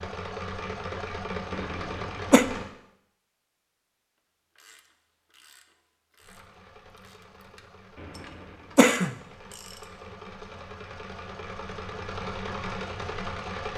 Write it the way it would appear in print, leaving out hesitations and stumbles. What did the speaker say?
(no speech)